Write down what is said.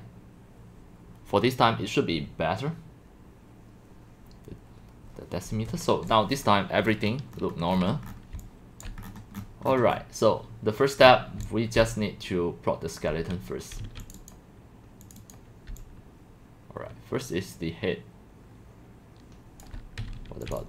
For this time, it should be better. The decimeter. So now this time, everything look normal. Alright, so the first step, we just need to plot the skeleton first. Alright, first is the head. What about